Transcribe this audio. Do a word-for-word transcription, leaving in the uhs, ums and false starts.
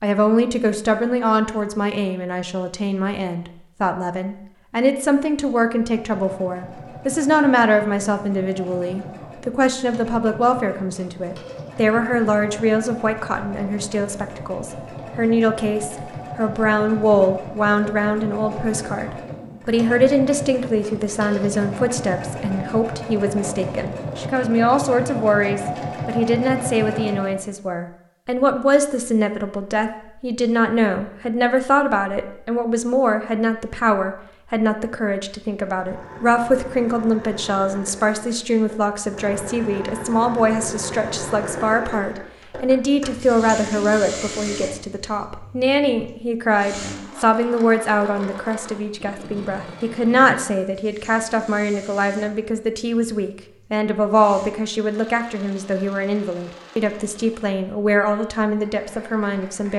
I have only to go stubbornly on towards my aim, and I shall attain my end, thought Levin. And it's something to work and take trouble for. This is not a matter of myself individually. The question of the public welfare comes into it. There were her large reels of white cotton and her steel spectacles, her needle case, her brown wool wound round an old postcard. But he heard it indistinctly through the sound of his own footsteps, and hoped he was mistaken. She caused me all sorts of worries, but he did not say what the annoyances were. And what was this inevitable death? He did not know, had never thought about it, and what was more, had not the power, had not the courage to think about it. Rough with crinkled limpet shells and sparsely strewn with locks of dry seaweed, a small boy has to stretch his legs far apart, and indeed to feel rather heroic before he gets to the top. "Nanny," he cried, sobbing the words out on the crest of each gasping breath. He could not say that he had cast off Marya Nikolaevna because the tea was weak, and above all, because she would look after him as though he were an invalid. Straight up the steep lane, aware all the time in the depths of her mind of some